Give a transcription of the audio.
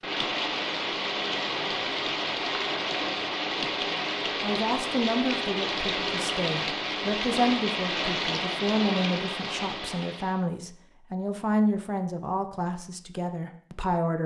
I've asked a number of the work people to stay, representative work people, the foremen in the different shops and their families, and you'll find your friends of all classes together. Pi order